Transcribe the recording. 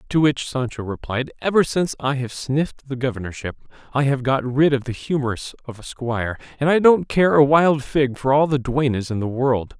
To which Sancho replied, "Ever since I have sniffed the governorship, I have got rid of the humorous of a squire, and I don't care a wild fig for all the duennas in the world."